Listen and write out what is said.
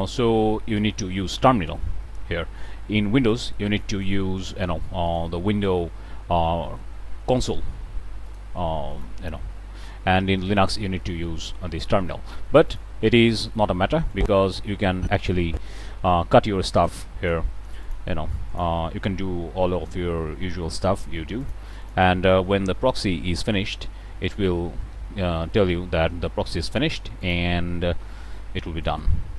So you need to use terminal here. In Windows you need to use the window console, and in Linux you need to use this terminal. But it is not a matter, because you can actually cut your stuff here. You can do all of your usual stuff you do, and when the proxy is finished, it will tell you that the proxy is finished, and it will be done.